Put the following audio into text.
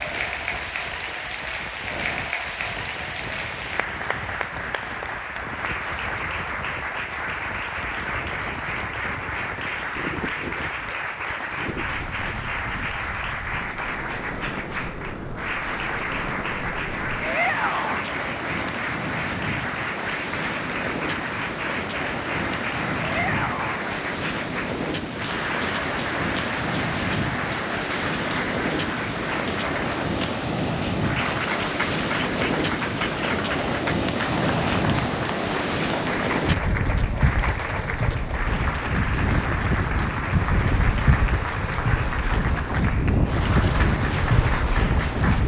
(no speech)